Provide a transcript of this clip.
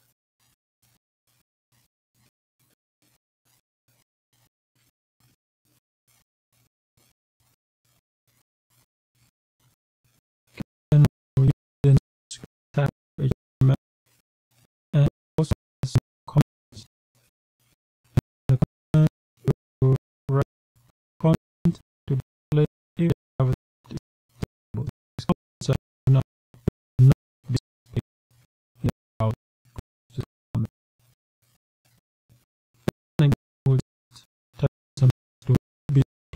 (no speech)